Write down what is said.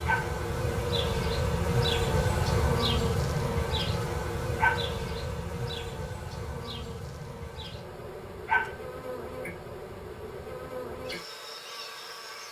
(no speech)